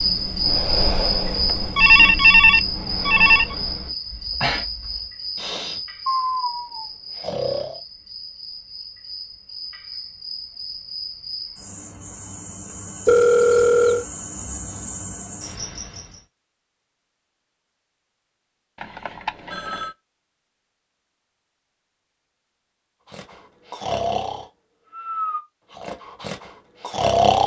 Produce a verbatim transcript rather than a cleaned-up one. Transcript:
(no speech)